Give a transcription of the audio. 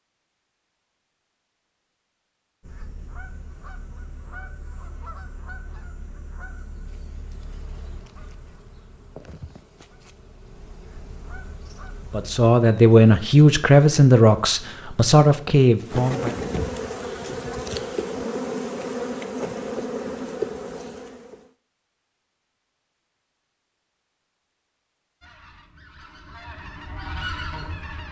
but saw that they were in a huge crevice in the rocks, a sort of cave formed by.